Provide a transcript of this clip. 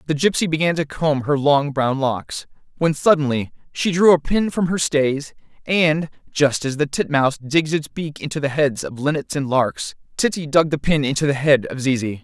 The gypsy began to comb her long brown locks, when suddenly she drew a pin from her stays, and, just as the titmouse digs its beak into the heads of linnets and larks, Titty dug the pin into the head of Zizi.